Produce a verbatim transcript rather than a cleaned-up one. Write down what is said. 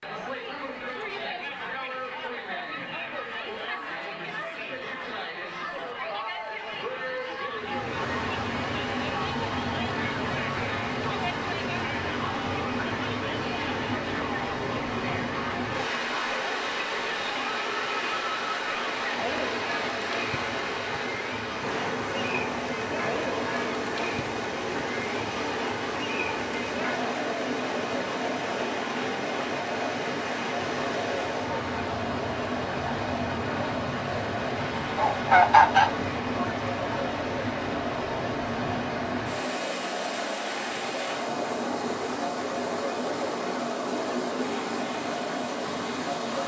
Wait,